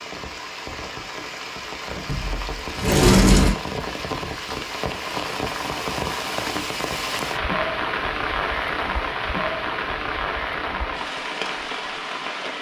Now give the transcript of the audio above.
(no speech)